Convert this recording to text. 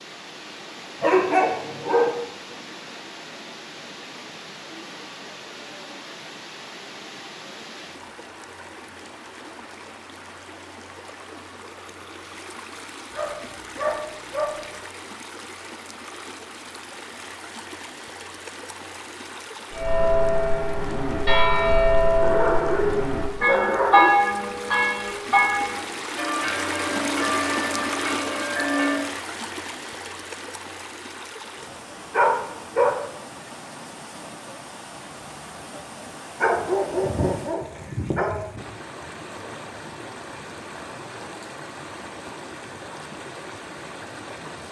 (no speech)